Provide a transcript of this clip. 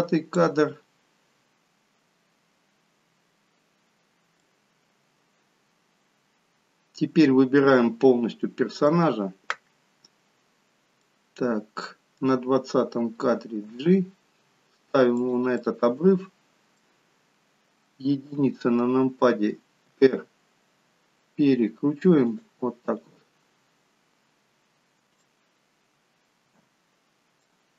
кадр. Теперь выбираем полностью персонажа. Так, на 20 кадре G. Ставим его на этот обрыв. Единица на нампаде R. Перекручиваем вот так вот.